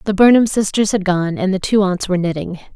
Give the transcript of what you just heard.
The Burnham sisters had gone, and the two aunts were knitting.